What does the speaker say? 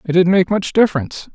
It didn't make much difference.